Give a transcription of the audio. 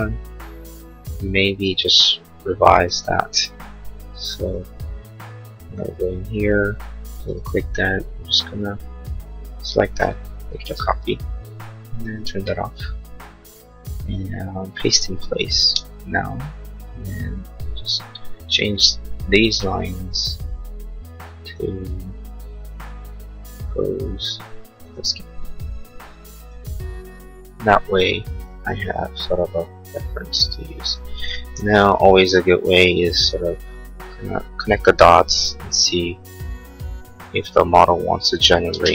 maybe just revise that. So I'm gonna go in here, click that. I'm just gonna select that, make it a copy, and then turn that off. And paste in place now, and just change these lines to pose the skin. That way I have sort of a reference to use. Now always a good way is sort of connect the dots and see if the model wants to generate